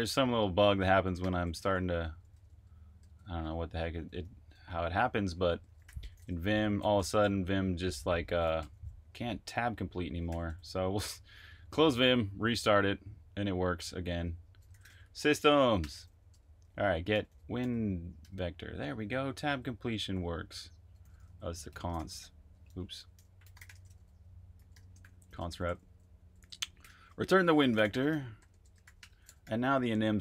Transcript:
There's some little bug that happens when I'm starting to, I don't know what the heck how it happens, but in Vim, all of a sudden Vim just like can't tab complete anymore. So we'll close Vim, restart it, and it works again. Systems. All right, get win vector. There we go. Tab completion works. Oh, it's the const. Oops. Const rep. Return the win vector. And now the enum